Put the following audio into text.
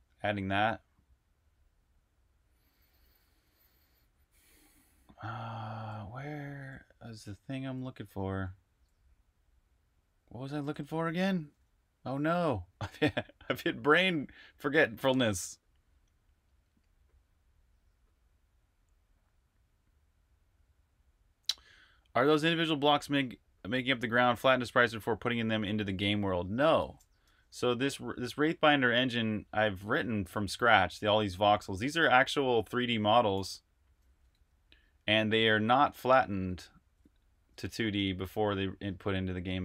Adding that. Where is the thing I'm looking for? What was I looking for again? Oh no, I've hit brain forgetfulness. Are those individual blocks making up the ground flatten to sprites before putting them into the game world? No. So this Wraithbinder engine I've written from scratch, all these voxels. These are actual 3D models, and they are not flattened to 2D before they put into the game